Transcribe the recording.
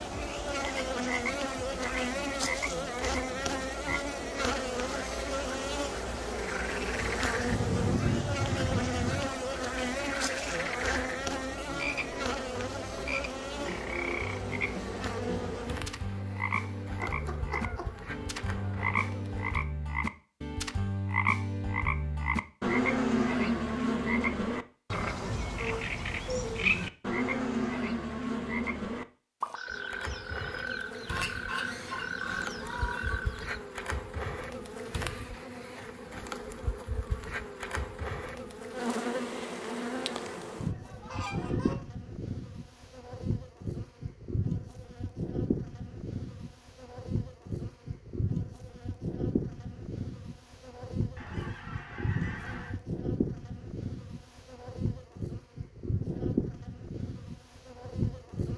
(no speech)